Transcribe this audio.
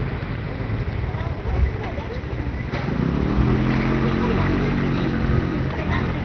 (no speech)